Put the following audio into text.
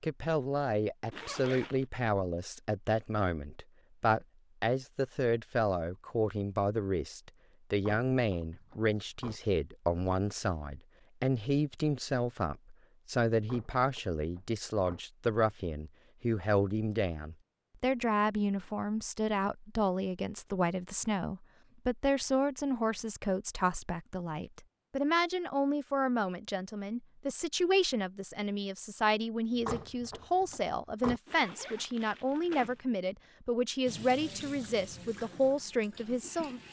Capel lay absolutely powerless at that moment, but as the third fellow caught him by the wrist, the young man wrenched his head on one side and heaved himself up so that he partially dislodged the ruffian who held him down. Their drab uniforms stood out dully against the white of the snow, but their swords and horses' coats tossed back the light. But imagine only for a moment, gentlemen, the situation of this enemy of society when he is accused wholesale of an offense which he not only never committed, but which he is ready to resist with the whole strength of his soul.